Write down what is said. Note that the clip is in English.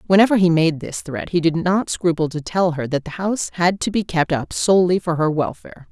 Whenever he made this threat, he did not scruple to tell her that the house had to be kept up solely for her welfare.